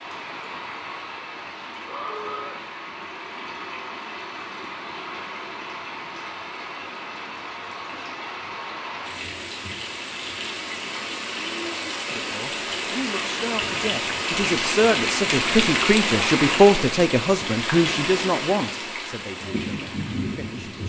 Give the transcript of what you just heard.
It is absurd that such a pretty creature should be forced to take a husband whom she does not want, said they to each other.